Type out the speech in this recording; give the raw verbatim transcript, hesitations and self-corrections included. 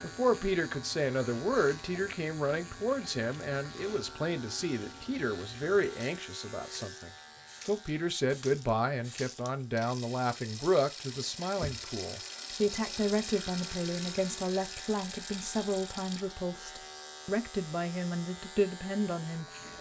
Before Peter could say another word, Teeter came running towards him, and it was plain to see that Teeter was very anxious about something. So Peter said good-bye and kept on down the Laughing Brook to the Smiling Pool. The attack directed by Napoleon against our left flank had been several times repulsed. Directed by him and to depend on him.